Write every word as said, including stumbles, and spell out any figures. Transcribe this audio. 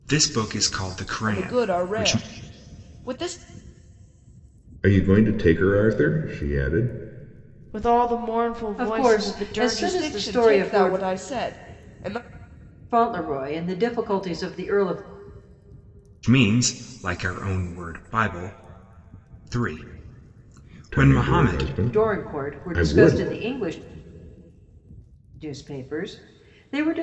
This book is called the Quran. The good are rare. Which... With this... Are you going to take her, Arthur? She added. With all the mournful voices of, course, of the jurisdiction, as soon as the story of Lord what I said, and the... Fauntleroy and the difficulties of the Earl of... Which means, like our own word Bible, three. When Muhammad... Dorincourt were discussed in the English newspapers, they were